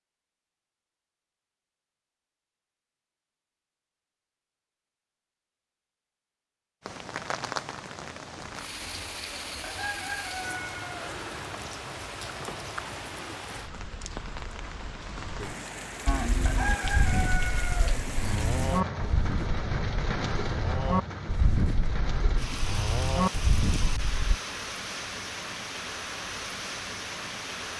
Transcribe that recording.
(no speech)